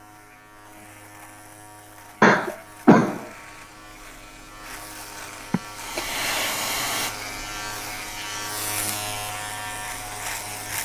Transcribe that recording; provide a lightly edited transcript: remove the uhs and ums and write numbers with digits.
(no speech)